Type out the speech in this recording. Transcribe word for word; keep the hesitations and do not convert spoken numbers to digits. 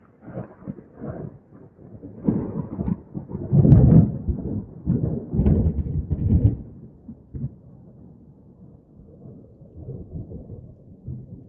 (no speech)